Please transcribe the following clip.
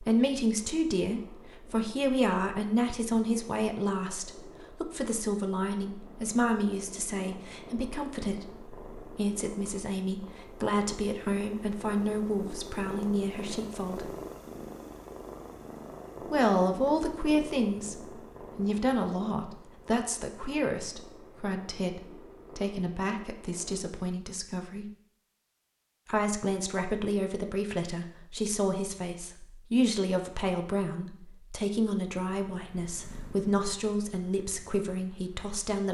And meetings too, dear, for here we are and Nat is on his way at last. Look for the silver lining, as Marmee used to say, and be comforted, answered Mrs. Amy, glad to be at home and find no wolves prowling near her sheepfold. Well, of all the queer things, and you've done a lot, that's the queerest, cried Ted, taken aback at this disappointing discovery. Eyes glanced rapidly over the brief letter. She saw his face, usually of pale brown, taking on a dry whiteness. With nostrils and lips quivering, he tossed down the